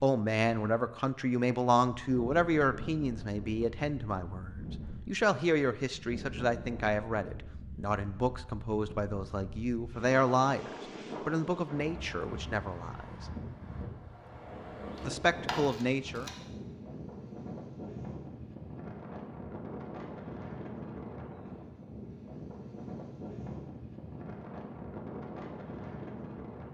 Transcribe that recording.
O man, whatever country you may belong to, whatever your opinions may be, attend to my words. You shall hear your history such as I think I have read it, not in books composed by those like you, for they are liars, but in the book of nature, which never lies. The spectacle of nature